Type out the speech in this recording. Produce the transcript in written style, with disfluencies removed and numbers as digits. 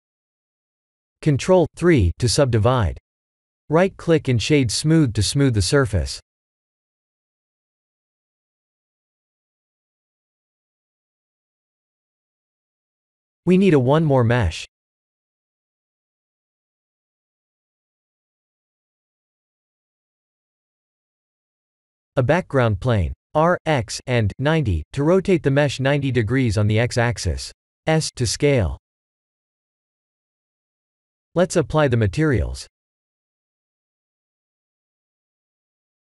Ctrl 3 to subdivide. Right-click and shade smooth to smooth the surface. We need one more mesh. A background plane. R, X, and 90 to rotate the mesh 90 degrees on the X-axis. S to scale. Let's apply the materials.